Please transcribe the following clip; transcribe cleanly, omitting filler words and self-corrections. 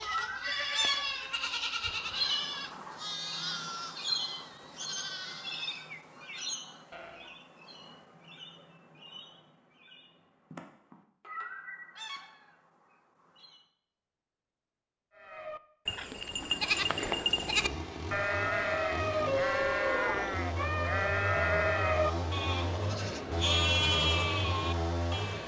(no speech)